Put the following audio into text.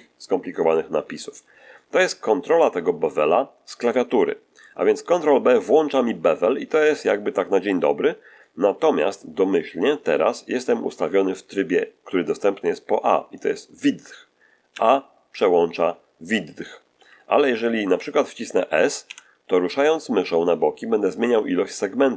skomplikowanych napisów. To jest kontrola tego bevela z klawiatury. A więc Ctrl-B włącza mi bevel i to jest jakby tak na dzień dobry. Natomiast domyślnie teraz jestem ustawiony w trybie, który dostępny jest po A i to jest width. A przełącza width. Ale jeżeli na przykład wcisnę S, to ruszając myszą na boki będę zmieniał ilość segmentów.